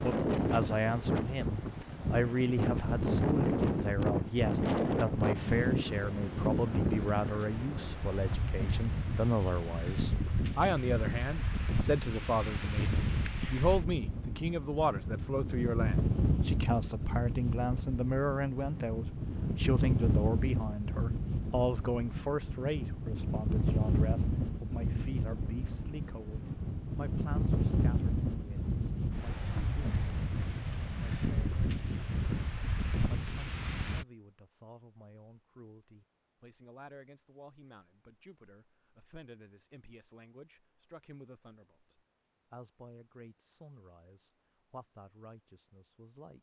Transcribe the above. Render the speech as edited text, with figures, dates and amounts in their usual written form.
But as I answered him, I really have had so little thereof yet that my fair share may probably be rather a useful education than otherwise. I, on the other hand, said to the father of the maiden, Behold me, the king of the waters that flow through your land. She cast a parting glance in the mirror and went out, shutting the door behind her. All's going first rate, responded Jondrette, but my feet are beastly cold. My plans are scattered to the winds. My 2 boys are dead. My fair maiden is dead. My conscience heavy with the thought of my own cruelty. Placing a ladder against the wall he mounted, but Jupiter, offended at his impious language, struck him with a thunderbolt. As by a great sunrise, what that righteousness was like.